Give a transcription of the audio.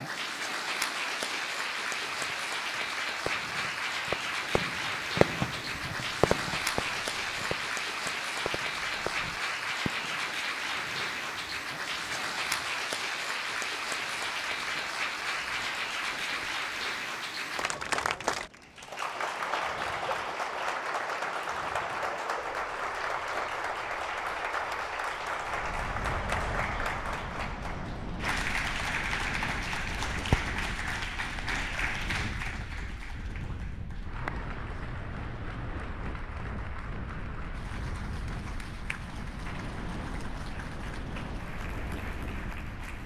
(no speech)